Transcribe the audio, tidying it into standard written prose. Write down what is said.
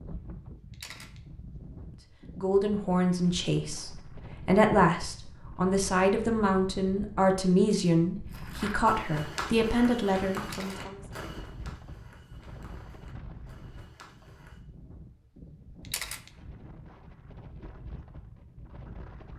golden horns in chase, and at last, on the side of the mountain Artemision, he caught her, the appended letter from